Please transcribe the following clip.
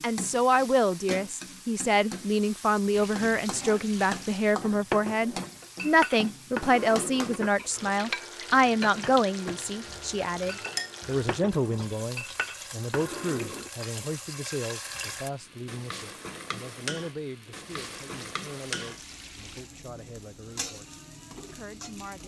"And so I will, dearest," he said, leaning fondly over her and stroking back the hair from her forehead. "Nothing," replied Elsie with an arch smile. "I am not going, Lucy," she added. There was a gentle wind blowing, and the boat's crew, having hoisted the sails, were fast leaving the ship. And as the man obeyed, the steward tightened the chain on the rope, and the boat shot ahead like a racehorse. Occurred to Martha